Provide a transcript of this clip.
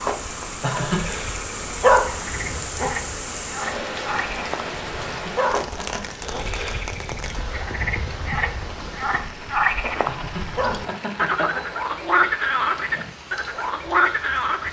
(no speech)